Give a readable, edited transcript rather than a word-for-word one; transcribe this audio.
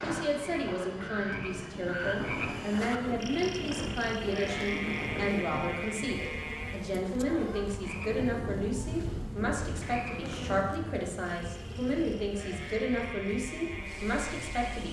He had said he was inclined to be satirical, and that he had mentally supplied the addition and rather conceit. A gentleman who thinks he's good enough for Lucy must expect to be sharply criticized. A woman who thinks he's good enough for Lucy must expect to be